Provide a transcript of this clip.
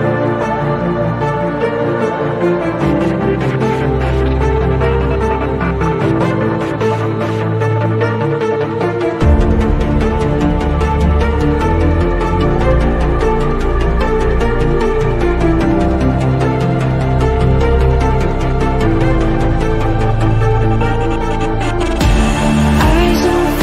(no speech)